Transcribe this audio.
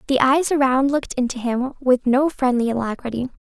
The eyes around looked into him with no friendly alacrity.